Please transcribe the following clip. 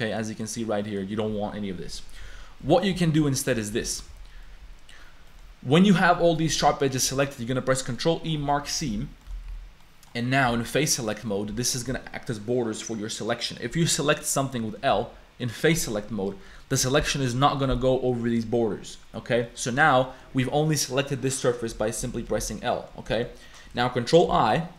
Okay, as you can see right here, you don't want any of this. What you can do instead is this. When you have all these sharp edges selected, you're gonna press Ctrl-E, Mark Seam, and now in face select mode, this is gonna act as borders for your selection. If you select something with L in face select mode, the selection is not gonna go over these borders, okay? So now we've only selected this surface by simply pressing L, okay? Now Ctrl-I,